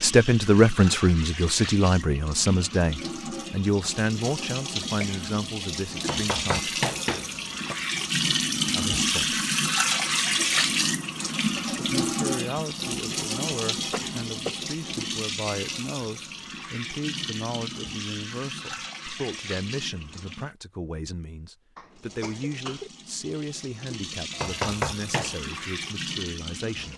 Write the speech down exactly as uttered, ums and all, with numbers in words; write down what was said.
Step into the reference rooms of your city library on a summer's day, and you'll stand more chance of finding examples of this extreme type of a spot. The materiality of the knower and of the species whereby it knows impedes the knowledge of the universal. Thought to their mission of the practical ways and means, but they were usually seriously handicapped by the funds necessary to its materialization.